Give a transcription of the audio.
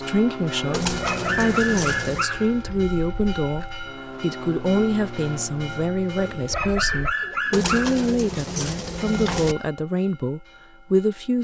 shrinking shot, by the light that streamed through the open door, it could only have been some very reckless person returning late at night from the ball at the Rainbow, with a few